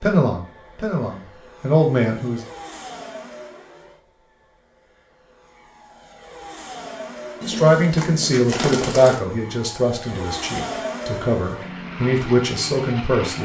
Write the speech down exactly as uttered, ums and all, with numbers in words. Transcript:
Penelon, Penelon, an old man who was striving to conceal a quid of tobacco he had just thrust into his cheek, to cover, beneath which a silken purse